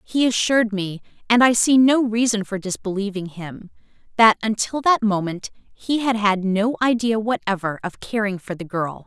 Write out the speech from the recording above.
He assured me, and I see no reason for disbelieving him, that until that moment he had had no idea whatever of caring for the girl.